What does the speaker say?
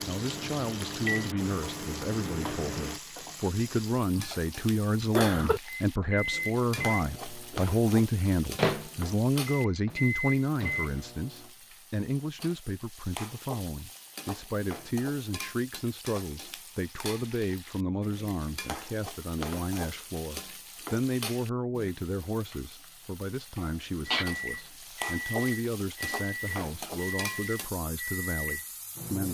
Now this child was too old to be nursed, as everybody told her, for he could run, say 2 yards alone, and perhaps 4 or 5, by holding to handles. As long ago as 1829, for instance, an English newspaper printed the following. In spite of tears and shrieks and struggles, they tore the babe from the mother's arms and cast it on the lime ash floor. Then they bore her away to their horses, for by this time she was senseless, and telling the others to sack the house, rode off with their prize to the valley.